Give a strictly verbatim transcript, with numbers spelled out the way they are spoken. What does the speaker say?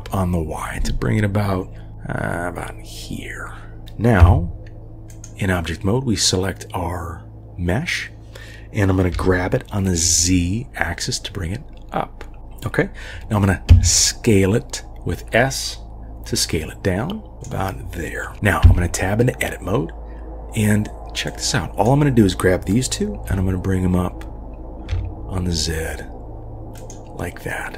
on the Y to bring it about, uh, about here. Now, in object mode, we select our mesh, and I'm going to grab it on the Z axis to bring it up. Okay, now I'm going to scale it with S to scale it down about there. Now I'm going to tab into edit mode, and check this out. All I'm going to do is grab these two, and I'm going to bring them up on the Z like that.